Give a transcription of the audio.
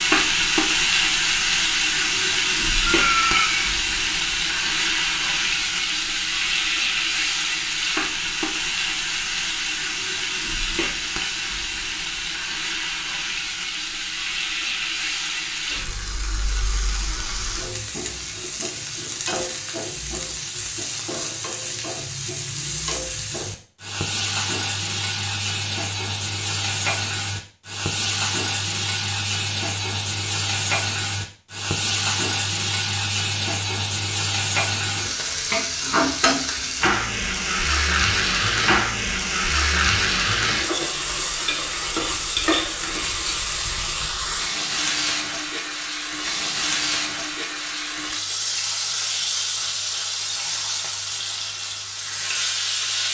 (no speech)